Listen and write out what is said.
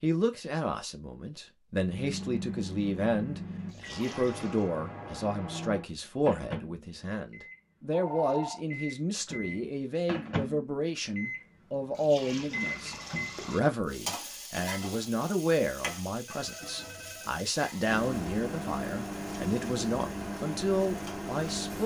He looked at us a moment, then hastily took his leave, and, as he approached the door, I saw him strike his forehead with his hand. There was in his mystery a vague reverberation of all enigmas. Reverie, and was not aware of my presence. I sat down near the fire, and it was not until I spoke